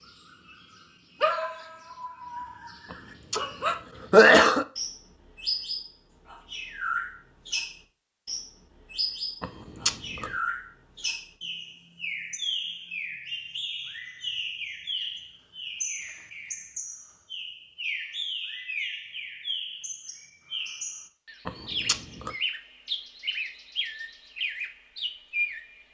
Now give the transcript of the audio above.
(no speech)